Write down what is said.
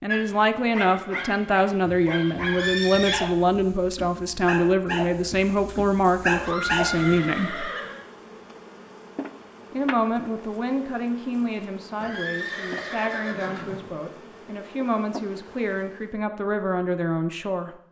and it is likely enough that 10,000 other young men within the limits of the London post office town delivery made the same hopeful remark in the course of the same evening. In a moment, with the wind cutting keenly at him sideways, he was staggering down to his boat. In a few moments he was clear and creeping up the river under their own shore.